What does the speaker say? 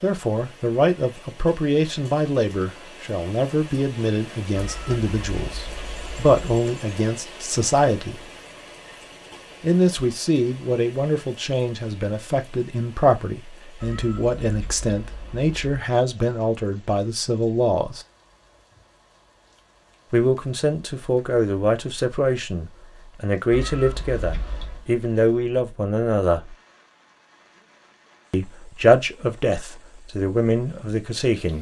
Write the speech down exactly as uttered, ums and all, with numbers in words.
Therefore, the right of appropriation by labor shall never be admitted against individuals, but only against society. In this we see what a wonderful change has been effected in property, and to what an extent nature has been altered by the civil laws. We will consent to forego the right of separation, and agree to live together, even though we love one another. Judge of death to the women of the Kosekin.